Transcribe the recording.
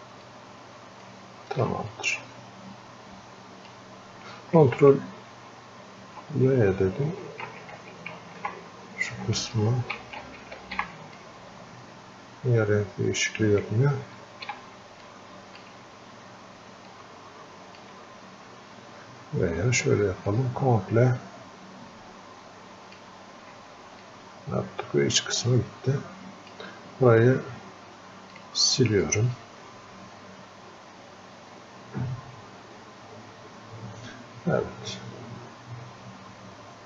Tamamdır. Ctrl Y dedim. Şu kısmı niye renk değişikliği yapmıyor? Veya şöyle yapalım. Komple yaptık ve iç kısmı bitti. Burayı siliyorum. Evet.